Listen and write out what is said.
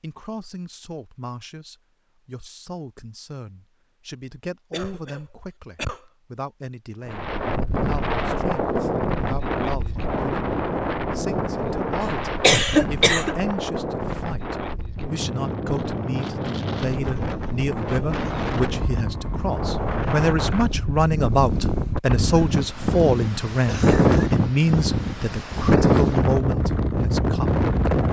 In crossing salt marshes, your sole concern should be to get over them quickly, without any delay. Powerful strength without powerful unit sinks into oddity. If you are anxious to fight, you should not go to meet the invader near a river which he has to cross. When there is much running about and the soldiers fall into rank, it means that the critical moment has come.